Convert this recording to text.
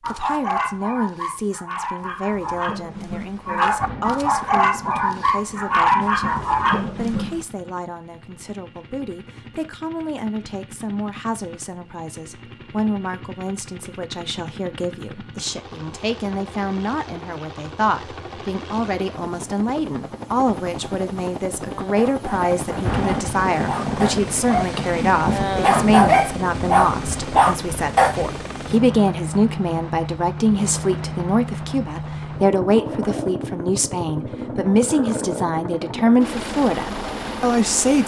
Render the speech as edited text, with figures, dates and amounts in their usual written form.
The pirates, knowing these seasons, being very diligent in their inquiries, always cruised between the places above mentioned, but in case they light on no considerable booty, they commonly undertake some more hazardous enterprises, one remarkable instance of which I shall here give you. The ship being taken, they found not in her what they thought, being already almost unladen, all of which would have made this a greater prize than he could desire, which he had certainly carried off, if his mainmast had not been lost, as we said before. He began his new command by directing his fleet to the north of Cuba, there to wait for the fleet from New Spain, but missing his design, they determined for Florida. Well, I say,